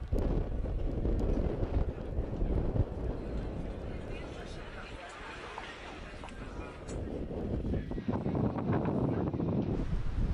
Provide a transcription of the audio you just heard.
(no speech)